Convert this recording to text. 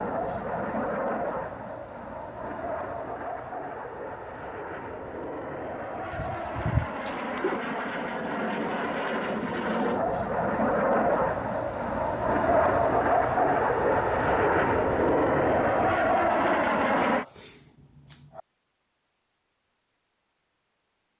(no speech)